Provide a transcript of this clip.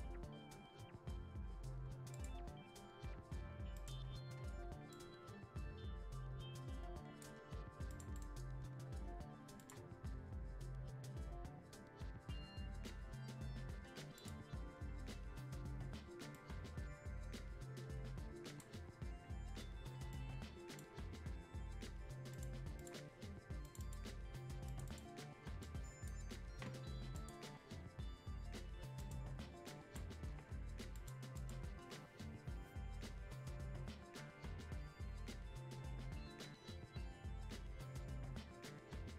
(no speech)